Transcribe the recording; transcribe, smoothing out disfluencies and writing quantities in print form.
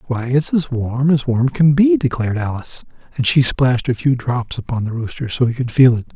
"Why, it's as warm can be," declared Alice, and she splashed a few drops upon the rooster so he could feel it.